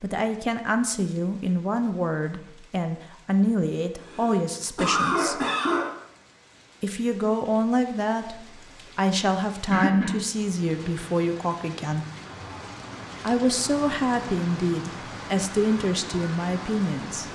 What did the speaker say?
but I can answer you in one word and annihilate all your suspicions. If you go on like that, I shall have time to seize you before you cock again. I was so happy indeed as to interest you in my opinions.